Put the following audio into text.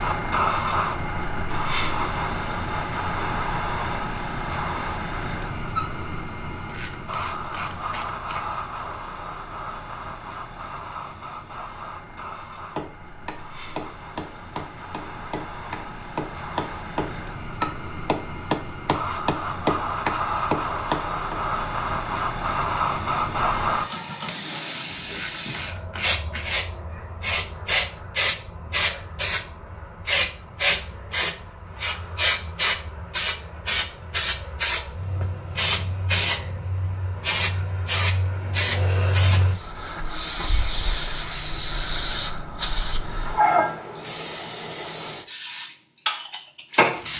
(no speech)